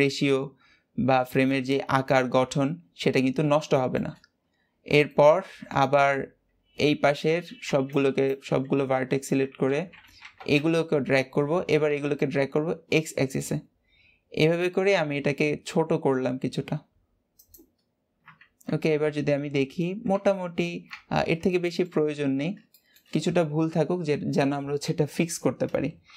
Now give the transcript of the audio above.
Ratio বা ফ্রেমের যে আকার গঠন সেটা কিন্তু নষ্ট হবে না। এরপর আবার এই পাশের সবগুলো ভার্টেক্স সিলেক্ট করে এগুলোকে ড্র্যাগ করব। এবার এগুলোকে ড্র্যাগ করব এক্স অ্যাক্সিসে। এভাবে করে আমি এটাকে ছোট করলাম কিছুটা। ওকে, এবার যদি আমি দেখি মোটামুটি এর থেকে বেশি প্রয়োজন নেই, কিছুটা ভুল থাকুক যেন আমরা সেটা ফিক্স করতে পারি।